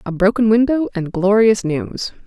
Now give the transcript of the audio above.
A broken window and glorious news.